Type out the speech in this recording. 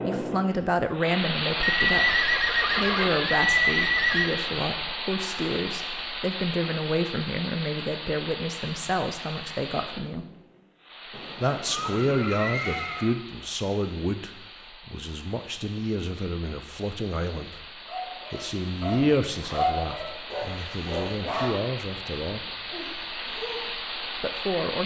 You flung it about at random and they picked it up. They were a rascally, thievish lot, horse stealers. They've been driven away from here, or maybe they'd bear witness themselves how much they got from you. That square yard of good and solid wood was as much to me as if it had been a floating island. It seemed years since I'd laughed, and yet it was only a few hours after all. But 4 or